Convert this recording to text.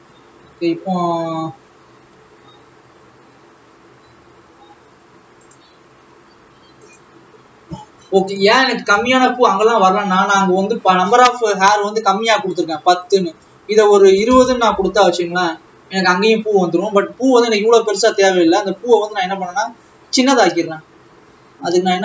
இப்போ ஓகே, ஏன் எனக்கு கம்மியான பூ அங்கெல்லாம் வரலன்னா, நான் அங்கே வந்து நம்பர் ஆஃப் ஹேர் வந்து கம்மியாக கொடுத்துருக்கேன் 10ன்னு. இதை ஒரு 20ன்னு நான் கொடுத்தா வச்சுங்களேன், எனக்கு அங்கேயும் பூ வந்துடும். பட் பூ வந்து எனக்கு இவ்வளோ பெருசாக தேவையில்லை. அந்த பூவை வந்து நான் என்ன பண்ணேன்னா சின்னதாக்கிடுறேன். அதுக்கு நான் என்ன